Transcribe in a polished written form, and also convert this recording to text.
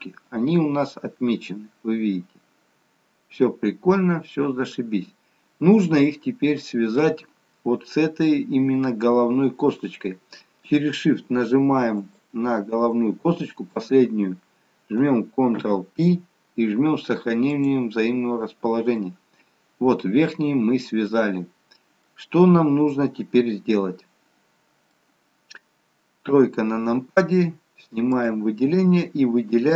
покупки. Они у нас отмечены, вы видите. Все прикольно, все зашибись. Нужно их теперь связать вот с этой именно головной косточкой. Через Shift нажимаем на головную косточку, последнюю. Жмем Ctrl-P и жмем сохранение взаимного расположения. Вот верхний мы связали. Что нам нужно теперь сделать? Тройка на нампаде. Снимаем выделение и выделяем